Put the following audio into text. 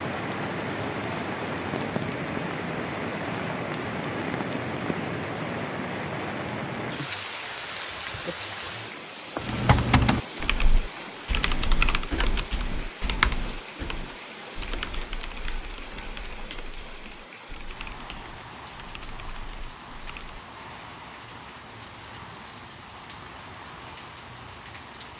(no speech)